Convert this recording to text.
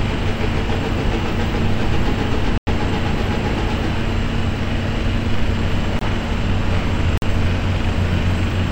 (no speech)